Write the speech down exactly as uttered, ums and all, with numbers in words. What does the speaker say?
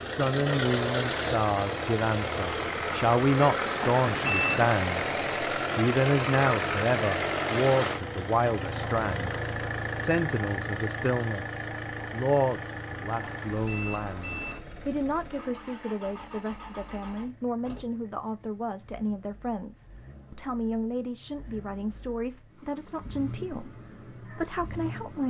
Sun and moon and stars give answer. Shall we not staunchly stand, even as now forever, wards of the wilder strand, sentinels of the stillness, lords of the last lone land? They did not give her secret away to the rest of the family, nor mention who the author was to any of their friends. Tell me young ladies shouldn't be writing stories. That is not genteel. But how can I help myself?